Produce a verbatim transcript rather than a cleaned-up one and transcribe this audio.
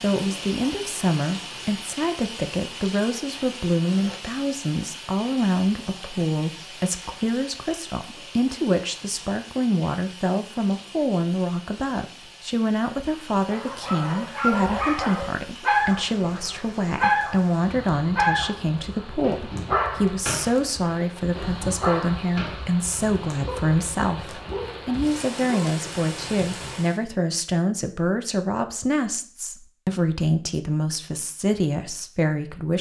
Though it was the end of summer, inside the thicket the roses were blooming in thousands all around a pool as clear as crystal, into which the sparkling water fell from a hole in the rock above. She went out with her father the king, who had a hunting party, and she lost her way and wandered on until she came to the pool. He was so sorry for the Princess Goldenhair and so glad for himself. And he is a very nice boy too, never throws stones at birds or robs nests. Every dainty the most fastidious fairy could wish